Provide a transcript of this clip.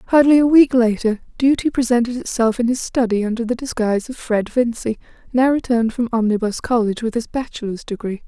Hardly a week later, duty presented itself in his study under the disguise of Fred Vincy, now returned from Omnibus College with his bachelor's degree.